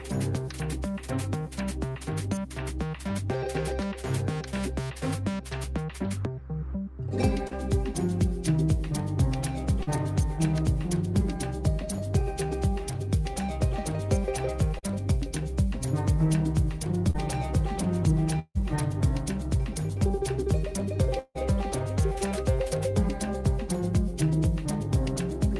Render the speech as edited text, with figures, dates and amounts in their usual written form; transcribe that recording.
(no speech)